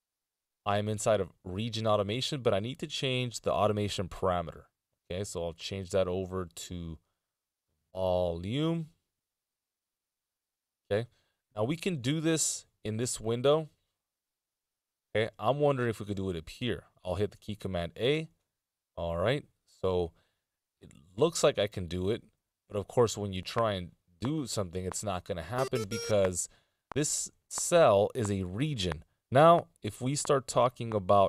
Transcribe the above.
I am inside of region automation, but I need to change the automation parameter. Okay, so I'll change that over to volume. Okay, now we can do this in this window. Okay, I'm wondering if we could do it up here. I'll hit the key command A. All right, so it looks like I can do it, but of course when you try and do something, it's not going to happen because this cell is a region. Now, if we start talking about